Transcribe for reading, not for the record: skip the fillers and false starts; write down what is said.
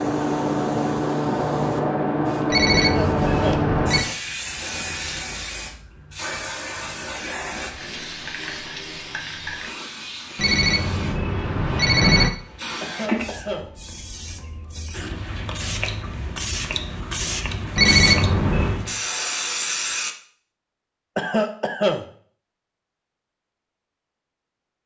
(no speech)